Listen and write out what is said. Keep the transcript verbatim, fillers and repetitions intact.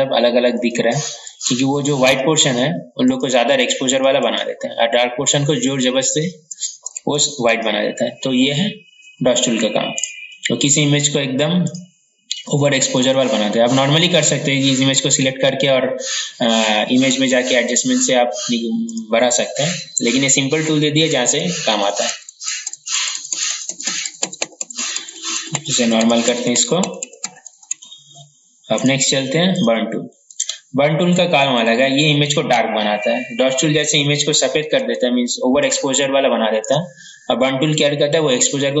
अलग अलग दिख रहा है, क्योंकि वो जो व्हाइट पोर्शन है उन लोग को ज्यादा एक्सपोजर वाला बना देते हैं और डार्क पोर्शन को जोर जबरदस्ती वो व्हाइट बना देता है। तो ये है डॉट्स टूल का काम, तो किसी इमेज को एकदम ओवर एक्सपोजर वाला बनाते हैं। आप नॉर्मली कर सकते हैं, इस इमेज को सिलेक्ट करके और आ, इमेज में जाके एडजस्टमेंट से आप बढ़ा सकते हैं, लेकिन ये सिंपल टूल दे दिया जहाँ से काम आता है। इसे नॉर्मल करते हैं इसको। अब नेक्स्ट चलते हैं बर्न टूल। बर्न टूल का काम अलग है, ये इमेज को डार्क बनाता है। डॉट्स टूल जैसे इमेज को सफेद कर देता है, मींस ओवर एक्सपोजर वाला बना देता है, और बर्न टूल क्या करता है वो एक्सपोजर को